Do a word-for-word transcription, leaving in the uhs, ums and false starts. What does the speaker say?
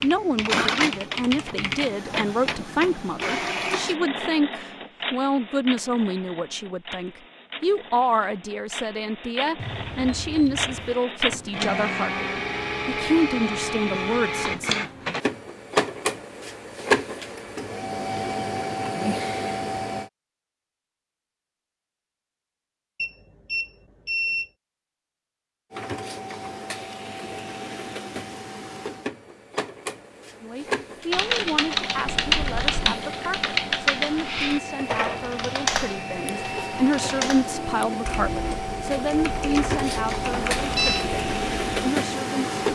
No one would believe it, and if they did, and wrote to thank Mother, she would think, well, goodness only knew what she would think. "You are a dear," said Anthea, and she and Missus Biddle kissed each other heartily. "I can't understand a word," said Sue. "We only wanted to ask you to let us have the carpet." So then the Queen sent out her little pretty things, and her servants piled the carpet. So then the Queen sent out her little pretty things, and her servants